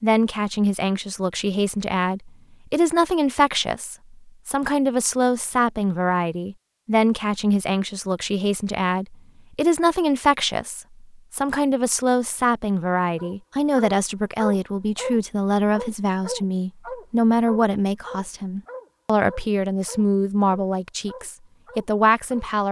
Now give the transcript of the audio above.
Then, catching his anxious look, she hastened to add, "It is nothing infectious. Some kind of a slow, sapping variety." Then, catching his anxious look, she hastened to add, "It is nothing infectious. Some kind of a slow, sapping variety. I know that Esterbrook Elliott will be true to the letter of his vows to me, no matter what it may cost him." Color appeared on the smooth, marble-like cheeks, yet the waxen pallor